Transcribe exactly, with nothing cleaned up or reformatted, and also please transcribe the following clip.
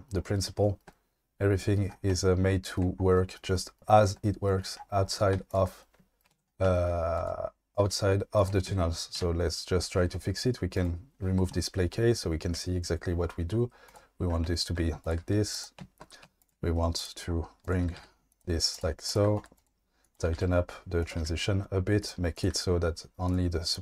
the principle. Everything is uh, made to work just as it works outside of uh, outside of the tunnels. So let's just try to fix it. We can remove display case so we can see exactly what we do. We want this to be like this. We want to bring this like so. Tighten up the transition a bit, make it so that only the